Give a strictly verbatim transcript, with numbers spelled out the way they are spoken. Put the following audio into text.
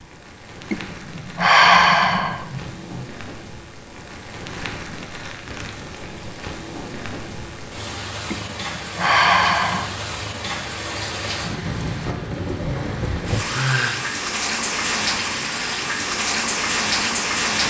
(no speech)